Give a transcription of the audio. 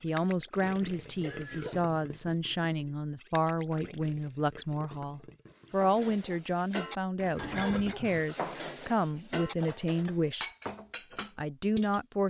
He almost ground his teeth as he saw the sun shining on the far white wing of Luxmore Hall. For all winter John had found out how many cares come with an attained wish. "I do not forswear